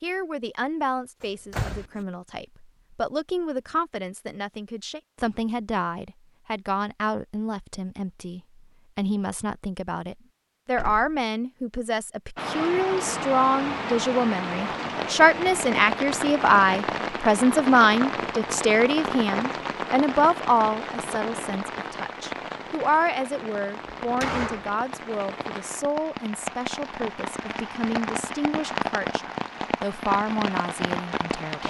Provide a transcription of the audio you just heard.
Here were the unbalanced faces of the criminal type, but looking with a confidence that nothing could shake. Something had died, had gone out and left him empty, and he must not think about it. There are men who possess a peculiarly strong visual memory, sharpness and accuracy of eye, presence of mind, dexterity of hand, and above all, a subtle sense of touch, who are, as it were, born into God's world for the sole and special purpose of becoming distinguished card sharp, though far more nauseating and terrible.